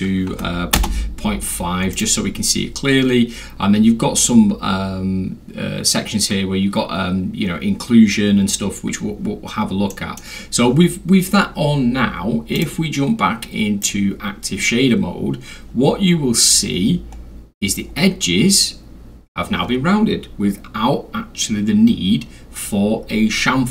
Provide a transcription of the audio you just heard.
to 0.5 just so we can see it clearly. And then you've got some sections here where you've got you know, inclusion and stuff, which we'll have a look at. So with that on now, if we jump back into active shader mode, what you will see is the edges have now been rounded without actually the need for a chamfer.